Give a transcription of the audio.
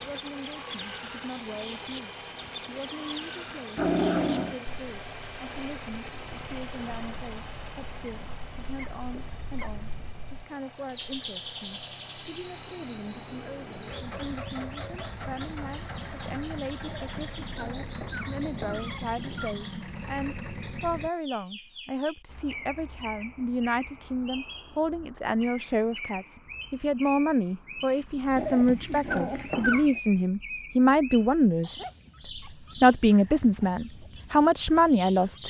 was mundane. He could not wear a hue. He was an unusual place, an unusual place. As he listened, his face went down his leg, but still, he went on and on. This kind of work interests him. He did not say the interesting oaths, and the musician, Birmingham, was emulated by crystal colours and in a very lively way, and, before very long, I hope to see every town in the United Kingdom holding its annual show of cats. If he had more money, or if he had some rich backers who believed in him, he might do wonders. Not being a businessman, how much money I lost